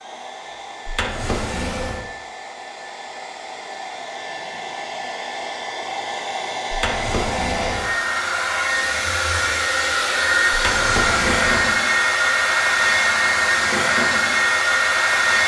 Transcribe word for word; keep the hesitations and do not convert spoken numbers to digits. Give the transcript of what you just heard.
(no speech)